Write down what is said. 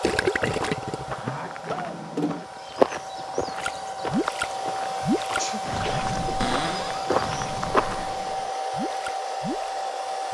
(no speech)